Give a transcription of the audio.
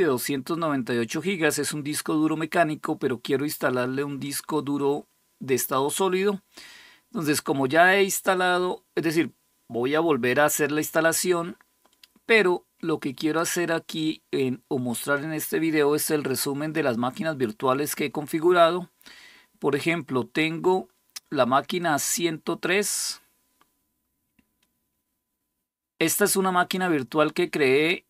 de 298 GB, es un disco duro mecánico, pero quiero instalarle un disco duro de estado sólido. Entonces, como ya he instalado, es decir, voy a volver a hacer la instalación, pero lo que quiero hacer aquí o mostrar en este video es el resumen de las máquinas virtuales que he configurado. Por ejemplo, tengo la máquina 103. Esta es una máquina virtual que creé